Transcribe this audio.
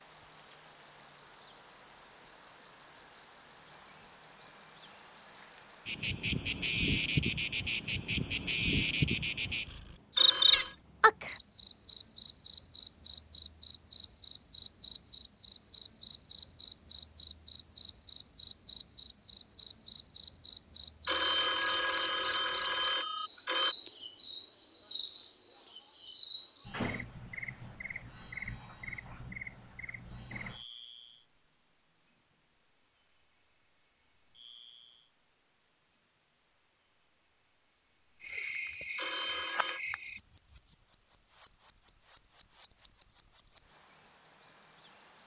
Ak.